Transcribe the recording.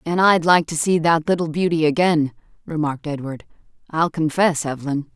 "And I'd like to see that little beauty again," remarked Edward. "I'll confess, Evelyn,